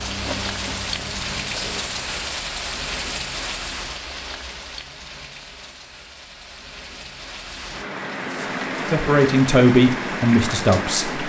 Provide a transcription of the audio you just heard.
Separating Toby and Mr. Stubbs.